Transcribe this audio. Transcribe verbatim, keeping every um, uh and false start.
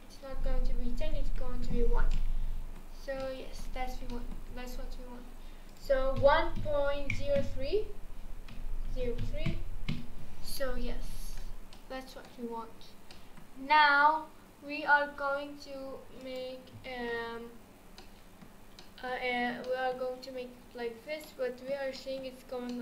It's not going to be ten, it's going to be one. So yes, that's we want. That's what we want. So one point zero three zero three. So yes, that's what we want. Now we are going to make um uh, uh, we are going to make like this, but we are seeing it's going